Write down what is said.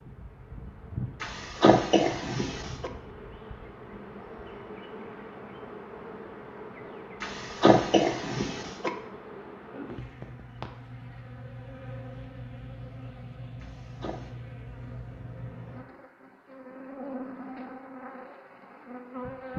(no speech)